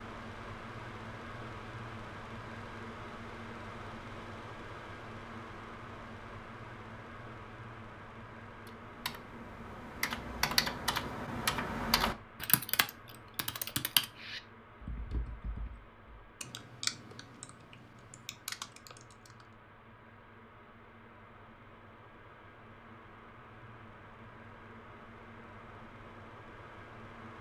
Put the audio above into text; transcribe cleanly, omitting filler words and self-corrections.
(no speech)